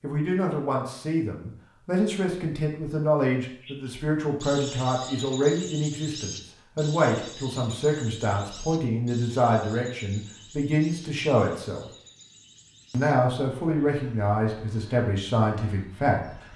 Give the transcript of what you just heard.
If we do not at once see them, let us rest content with the knowledge that the spiritual prototype is already in existence, and wait till some circumstance pointing in the desired direction begins to show itself. Now so fully recognized as established scientific fact,